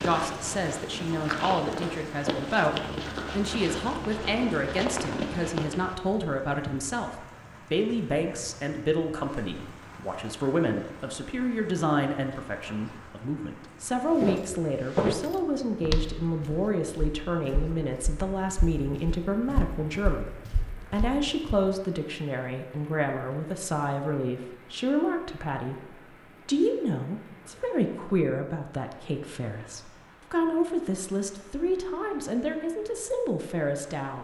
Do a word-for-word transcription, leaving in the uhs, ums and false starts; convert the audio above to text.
Jost says that she knows all that Dietrich has been about, and she is hot with anger against him because he has not told her about it himself. Bailey Banks and Biddle Company watches for women of superior design and perfection of movement. Several weeks later, Priscilla was engaged in laboriously turning the minutes of the last meeting into grammatical German, and as she closed the dictionary and grammar with a sigh of relief, she remarked to Patty, "Do you know, it's very queer about that Kate Ferris. I've gone over this list three times, and there isn't a single Ferris down."